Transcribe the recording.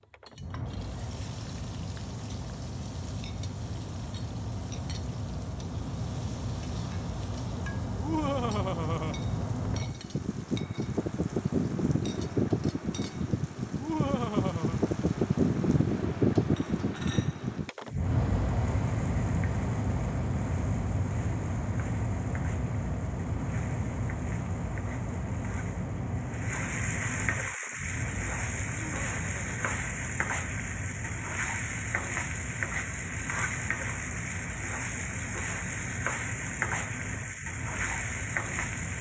Whoa. Whoa.